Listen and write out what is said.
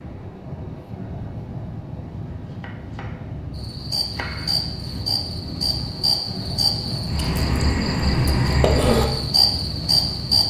(no speech)